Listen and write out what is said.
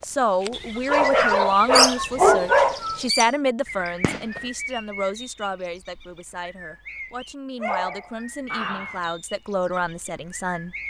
So, weary with her long and useless search, she sat amid the ferns and feasted on the rosy strawberries that grew beside her, watching meanwhile the crimson evening clouds that glowed around the setting sun.